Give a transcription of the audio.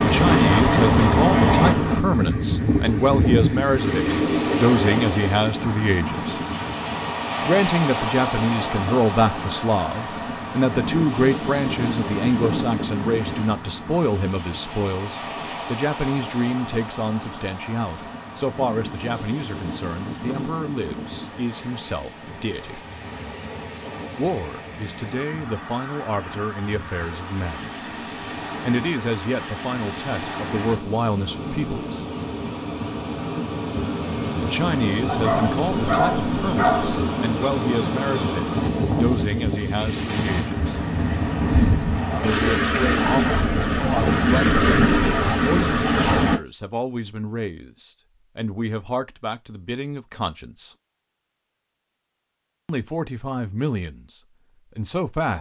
Chinese has been called the type of permanence, and well he has merited it, dozing as he has through the ages. Granting that the Japanese can hurl back the Slav, and that the two great branches of the Anglo-Saxon race do not despoil him of his spoils, the Japanese dream takes on substantiality. So far as the Japanese are concerned, the Emperor lives, is himself deity. War is today the final arbiter in the affairs of men, and it is as yet the final test of the worthwhileness of peoples. The Chinese has been called the type of permanence, and well he has merited it, dozing as he has through the ages. Voices of dissenters have always been raised, and we have harked back to the bidding of conscience. Only 45 millions, and so fast